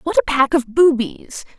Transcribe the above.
What a pack of boobies!